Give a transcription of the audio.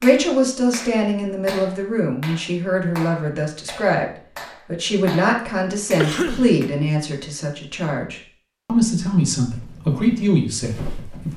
Rachel was still standing in the middle of the room when she heard her lover thus described, but she would not condescend to plead in answer to such a charge. "You promised to tell me something. A great deal, you said.